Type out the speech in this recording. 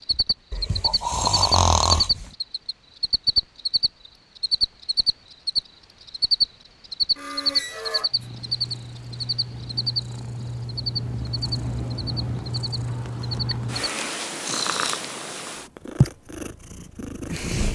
(no speech)